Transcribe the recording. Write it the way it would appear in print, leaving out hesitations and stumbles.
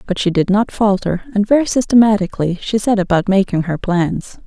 But she did not falter, and very systematically she set about making her plans.